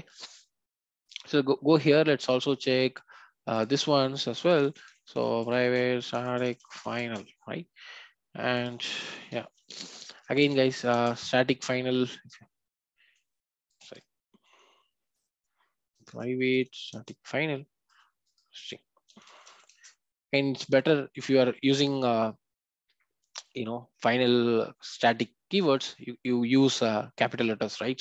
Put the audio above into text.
So go here. Let's also check this ones as well. So private, static, final, right? And yeah, again, guys, static, final, sorry, private, static, final, string. And it's better if you are using, final static keywords, you use capital letters, right?